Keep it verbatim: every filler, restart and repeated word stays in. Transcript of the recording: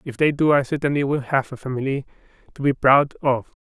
If they do, I certainly will have a family to be proud of.